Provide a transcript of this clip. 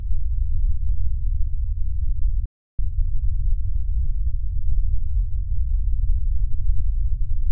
(no speech)